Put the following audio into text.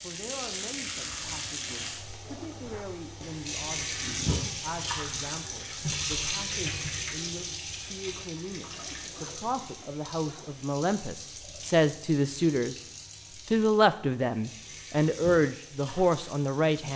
For there are many such passages, particularly in the Odyssey, as for example, the passage in which Theoclymenus, the prophet of the house of Melampus, says to the suitors, "To the left of them, and urge the horse on the right hand."